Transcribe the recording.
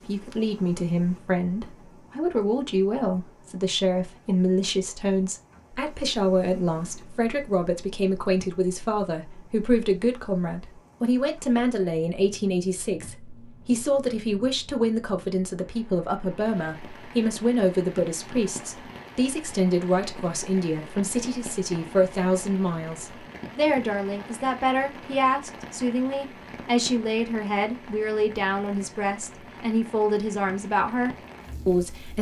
"If you could lead me to him, friend, I would reward you well," said the sheriff in malicious tones. At Peshawar at last, Frederick Roberts became acquainted with his father, who proved a good comrade. When he went to Mandalay in 1886, he saw that if he wished to win the confidence of the people of Upper Burma, he must win over the Buddhist priests. These extended right across India, from city to city for 1,000 miles. "There, darling, is that better?" he asked, soothingly, as she laid her head wearily down on his breast, and he folded his arms about her.